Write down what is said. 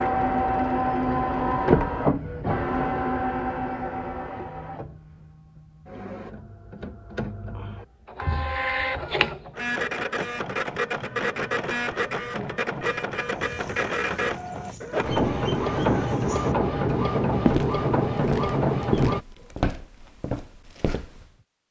(no speech)